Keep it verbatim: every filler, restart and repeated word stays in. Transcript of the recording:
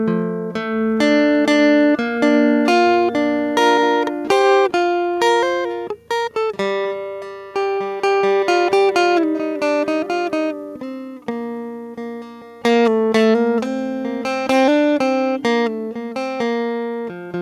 (no speech)